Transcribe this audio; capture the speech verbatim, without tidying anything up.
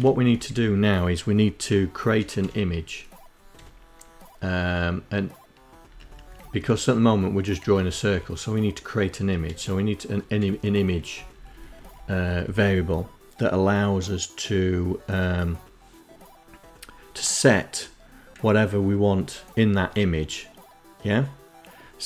what we need to do now is we need to create an image. Um, and because at the moment we're just drawing a circle, so we need to create an image. So we need an, an, an image uh, variable that allows us to um, to set whatever we want in that image. Yeah.